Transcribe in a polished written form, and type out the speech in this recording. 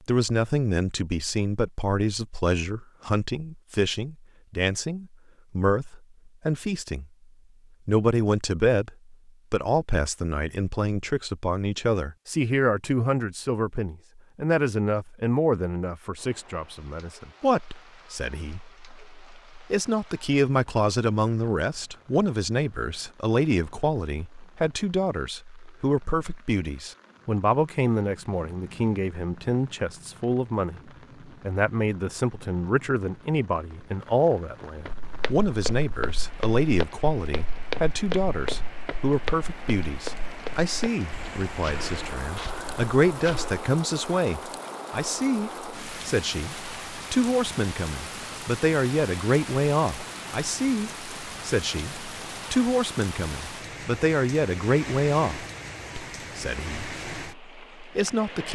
There was nothing then to be seen but parties of pleasure, hunting, fishing, dancing, mirth, and feasting. Nobody went to bed, but all passed the night in playing tricks upon each other. See, here are 200 silver pennies, and that is enough and more than enough for 6 drops of medicine. What? Said he. Is not the key of my closet among the rest? One of his neighbors, a lady of quality, had 2 daughters, who were perfect beauties. When Babo came the next morning, the king gave him 10 chests full of money, and that made the simpleton richer than anybody in all that land. One of his neighbors, a lady of quality, had 2 daughters, who were perfect beauties. I see, replied Sister Anne, a great dust that comes this way. I see, said she, 2 horsemen coming, but they are yet a great way off. I see, said she, 2 horsemen coming, but they are yet a great way off, said he. Is not the